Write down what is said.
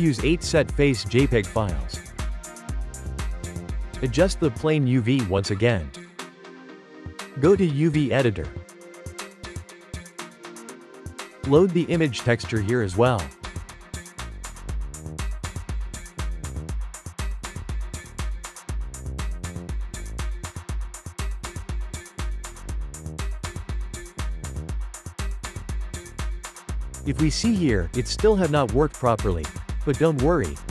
Use 8 set face JPEG files. Adjust the plane UV once again. Go to UV editor. Load the image texture here as well. If we see here, it still have not worked properly. But don't worry,